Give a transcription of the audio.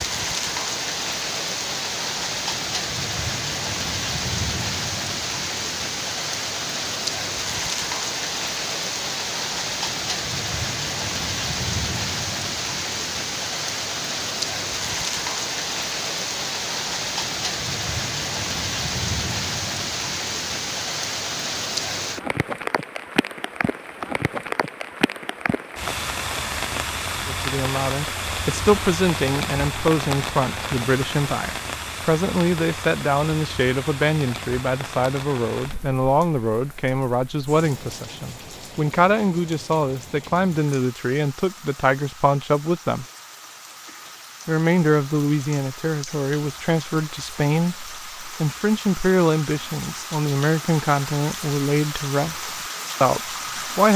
It's still presenting an imposing front to the British Empire. Presently they sat down in the shade of a banyan tree by the side of a road, and along the road came a Raja's wedding procession. When Kara and Guja saw this, they climbed into the tree and took the tiger's paunch up with them. The remainder of the Louisiana Territory was transferred to Spain, and French imperial ambitions on the American continent were laid to rest.